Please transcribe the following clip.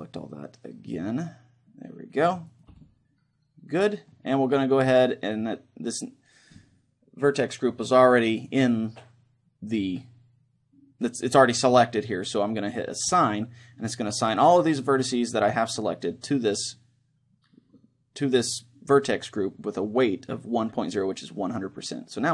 select all that again. There we go. Good. And we're going to go ahead and this vertex group was already in the, it's already selected here, so I'm going to hit assign, and it's going to assign all of these vertices that I have selected to this vertex group with a weight of 1.0, which is 100%. So now